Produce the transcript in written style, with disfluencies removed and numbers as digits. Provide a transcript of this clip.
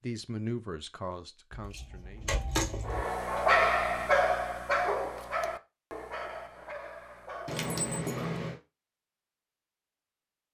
These maneuvers caused consternation.